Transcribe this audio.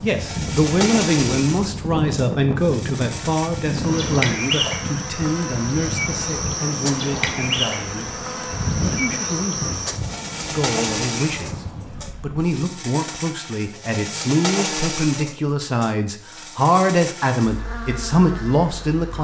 Yes, the women of England must rise up and go to that far, desolate land to tend and nurse the sick and wounded and dying. But who should lead them? Go all his wishes. But when he looked more closely at its smooth, perpendicular sides, hard as adamant, its summit lost in the clouds,